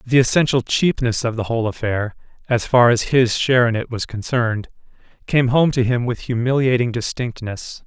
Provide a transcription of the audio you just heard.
The essential cheapness of the whole affair, as far as his share in it was concerned, came home to him with humiliating distinctness.